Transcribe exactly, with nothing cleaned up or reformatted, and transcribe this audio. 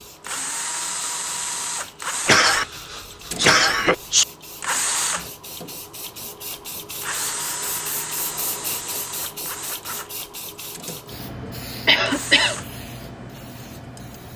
(no speech)